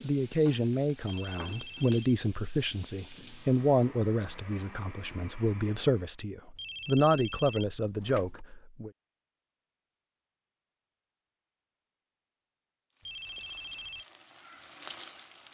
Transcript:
The occasion may come round when a decent proficiency in one or the rest of these accomplishments will be of service to you. The naughty cleverness of the joke